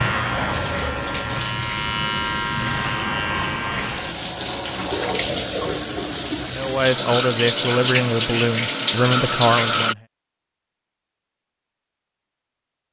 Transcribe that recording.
No way to alter the equilibrium of the balloon. Remove the car with one hand.